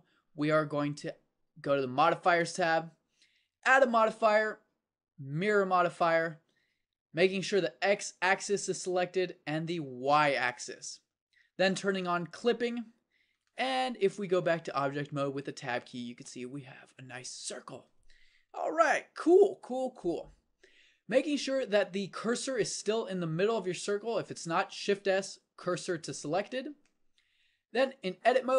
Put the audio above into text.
we are going to go to the modifiers tab, add a modifier, mirror modifier, making sure the x-axis is selected and the y-axis. Then turning on clipping, and if we go back to object mode with the tab key, you can see we have a nice circle. All right, cool. Making sure that the cursor is still in the middle of your circle. If it's not, Shift S, cursor to selected. Then in edit mode,